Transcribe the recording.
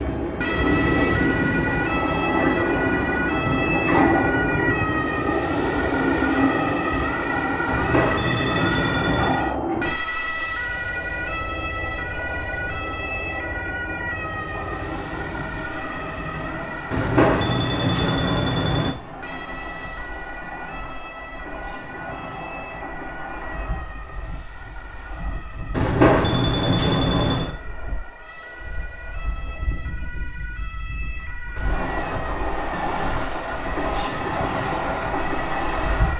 (no speech)